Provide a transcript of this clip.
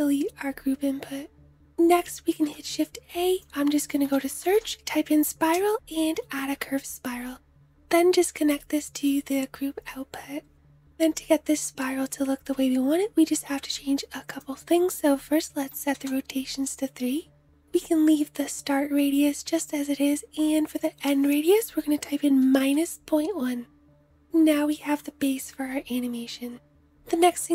delete our group input. Next, we can hit Shift A. I'm just going to go to search, type in spiral, and add a curved spiral. Then just connect this to the group output. Then to get this spiral to look the way we want it, we just have to change a couple things. So first, let's set the rotations to 3. We can leave the start radius just as it is, and for the end radius, we're going to type in -0.1. Now we have the base for our animation. The next thing